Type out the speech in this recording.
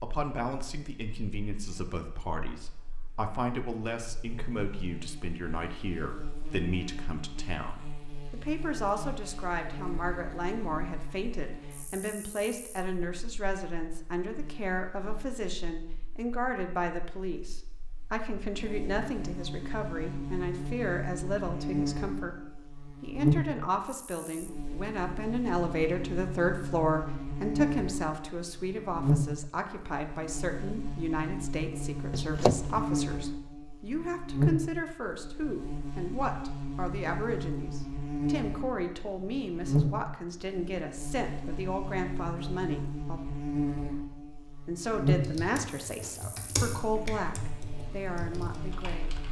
Upon balancing the inconveniences of both parties, I find it will less incommode you to spend your night here than me to come to town. The papers also described how Margaret Langmore had fainted and been placed at a nurse's residence under the care of a physician and guarded by the police. I can contribute nothing to his recovery, and I fear as little to his comfort. He entered an office building, went up in an elevator to the 3rd floor, and took himself to a suite of offices occupied by certain United States Secret Service officers. You have to consider first who and what are the Aborigines. Tim Corey told me Mrs. Watkins didn't get a cent of the old grandfather's money, and so did the master say so. For coal black, they are in motley gray.